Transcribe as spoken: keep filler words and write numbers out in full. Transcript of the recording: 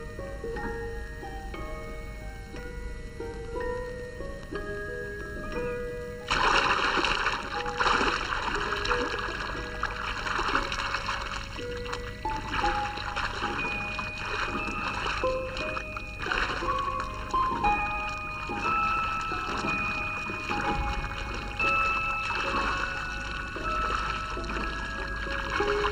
(no speech)